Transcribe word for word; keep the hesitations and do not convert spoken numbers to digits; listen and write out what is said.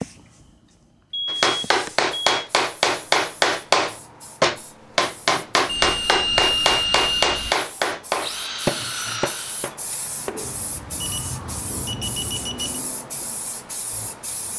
(no speech)